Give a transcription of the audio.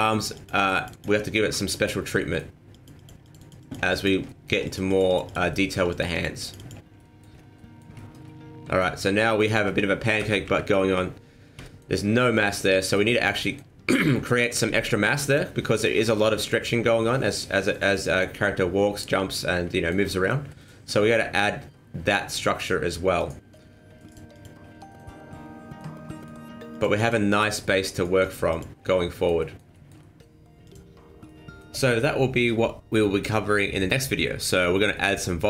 arms, we have to give it some special treatment as we get into more detail with the hands. Alright, so now we have a bit of a pancake butt going on. There's no mass there, so we need to actually create some extra mass there, because there is a lot of stretching going on as a character walks, jumps, and moves around. So we got to add that structure as well. But we have a nice base to work from going forward. So that will be what we will be covering in the next video. So we're going to add some volume